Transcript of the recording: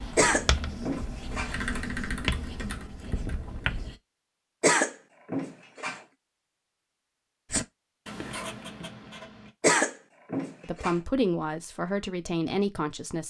The plum pudding was for her to retain any consciousness